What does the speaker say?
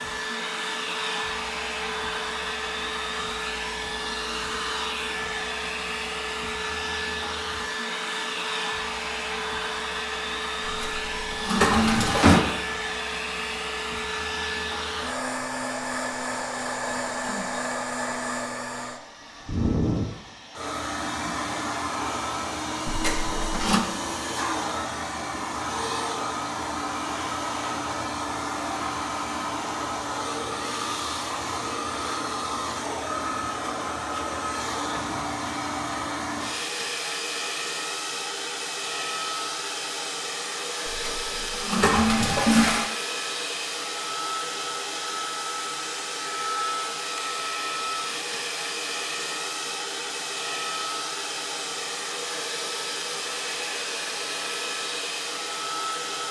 (no speech)